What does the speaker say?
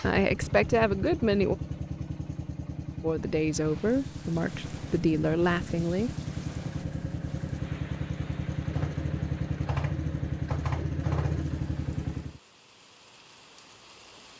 I expect to have a good many before the day's over, remarked the dealer laughingly.